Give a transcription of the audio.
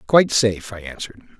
"Quite safe," I answered.